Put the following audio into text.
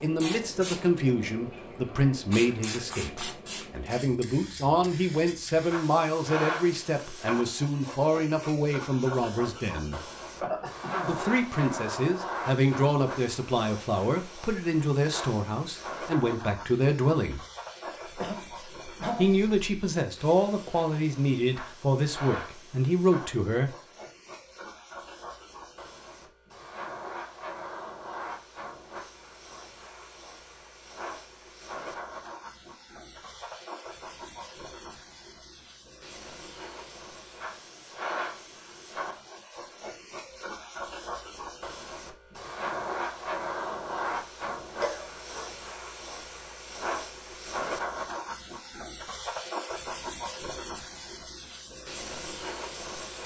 In the midst of the confusion the prince made his escape, and having the boots on he went 7 miles at every step, and was soon far enough away from the robbers' den. The 3 princesses, having drawn up their supply of flour, put it into their storehouse, and went back to their dwelling. He knew that she possessed all the qualities needed for this work, and he wrote to her,